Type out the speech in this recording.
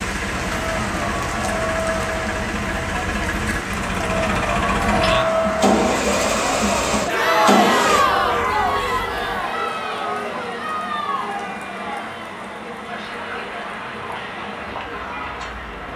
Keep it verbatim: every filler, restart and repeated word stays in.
(no speech)